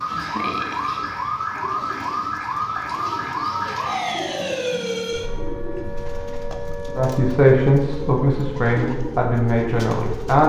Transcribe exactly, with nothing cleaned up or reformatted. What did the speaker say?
Accusations of Missus Strange had been made general.